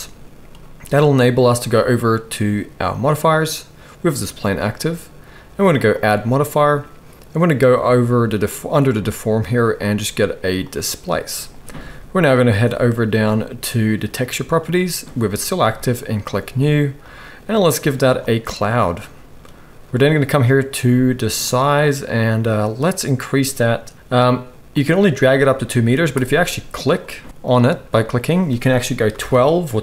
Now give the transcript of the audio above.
That'll enable us to go over to our modifiers with this plane active. I'm going to go add modifier. I'm going to go over under the deform here and just get a displace. We're now going to head over down to the texture properties with it still active and click new. And let's give that a cloud. We're then going to come here to the size and let's increase that. You can only drag it up to 2 meters, but if you actually click on it by clicking, you can actually go 12 or